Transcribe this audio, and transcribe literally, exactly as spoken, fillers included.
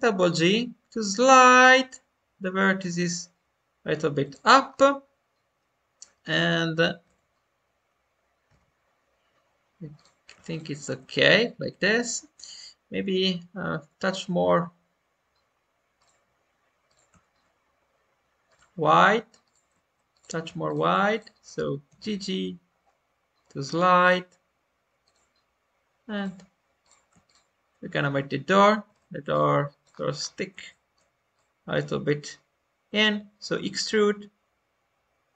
double G to slide the vertices a little bit up, and I think it's okay like this. Maybe a touch more wide, touch more wide, so G G to slide, and we're gonna make the door, the door, door stick a little bit in, so extrude